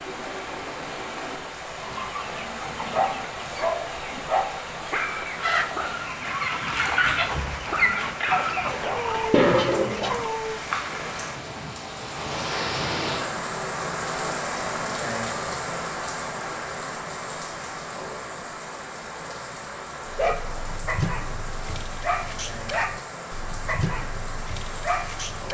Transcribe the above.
(no speech)